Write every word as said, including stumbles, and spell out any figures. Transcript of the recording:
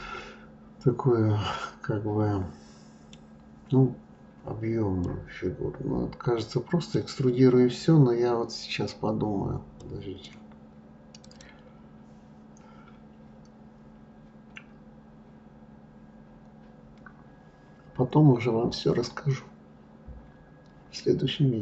такое, как бы, ну, объемную фигуру. Ну, это, кажется, просто экструдирую все, но я вот сейчас подумаю. Подождите. Потом уже вам все расскажу в следующем видео.